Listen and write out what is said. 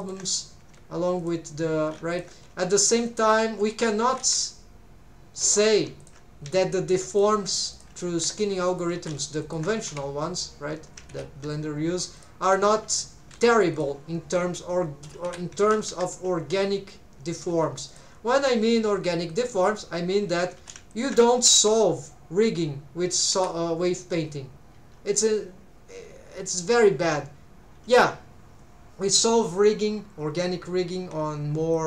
problems along with the right. At the same time, we cannot say that the deforms through skinning algorithms, the conventional ones, right, that Blender use, are not terrible in terms of organic deforms. When I mean organic deforms, I mean that you don't solve rigging with wave painting. It's very bad. Yeah, we solve rigging, organic rigging, on more